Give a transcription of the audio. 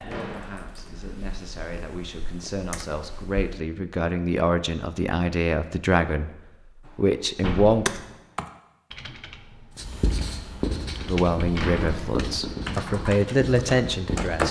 Perhaps is it necessary that we should concern ourselves greatly regarding the origin of the idea of the dragon, which in one overwhelming river floods have paid little attention to dress.